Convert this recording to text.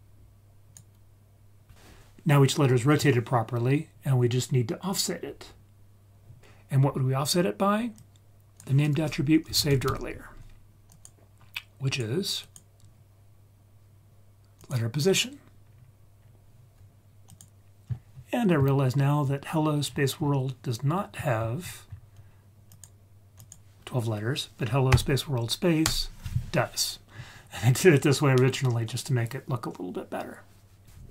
Now each letter is rotated properly, and we just need to offset it. And what would we offset it by? The named attribute we saved earlier, which is letter position. And I realize now that Hello Space World does not have 12 letters, but Hello Space World Space does. And I did it this way originally just to make it look a little bit better.